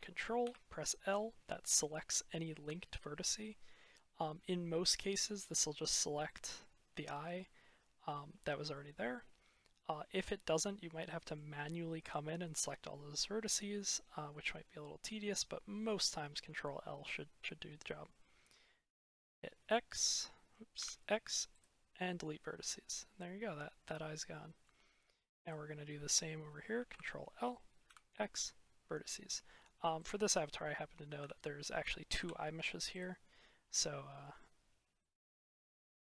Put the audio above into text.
Control, press L, that selects any linked vertice. In most cases, this will just select the eye that was already there. If it doesn't, you might have to manually come in and select all those vertices, which might be a little tedious, but most times Control L should do the job. Hit X, X, and delete vertices. And there you go, that eye's gone. Now we're going to do the same over here, Control L, X, vertices. For this avatar, I happen to know that there's actually 2 eye meshes here, so